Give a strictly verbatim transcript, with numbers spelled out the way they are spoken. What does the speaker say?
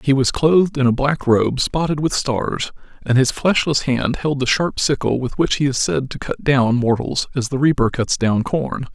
He was clothed in a black robe spotted with stars, and his fleshless hand held the sharp sickle with which he is said to cut down mortals as the reaper cuts down corn.